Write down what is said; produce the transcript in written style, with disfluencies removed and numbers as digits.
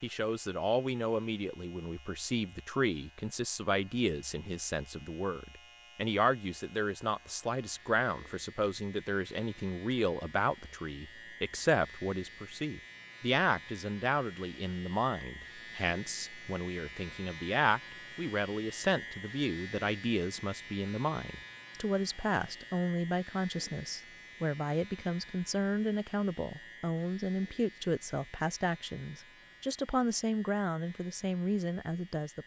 He shows that all we know immediately when we perceive the tree consists of ideas in his sense of the word, and he argues that there is not the slightest ground for supposing that there is anything real about the tree except what is perceived. The act is undoubtedly in the mind. Hence, when we are thinking of the act, we readily assent to the view that ideas must be in the mind. To what is past only by consciousness, whereby it becomes concerned and accountable, owns and imputes to itself past actions, just upon the same ground and for the same reason as it does the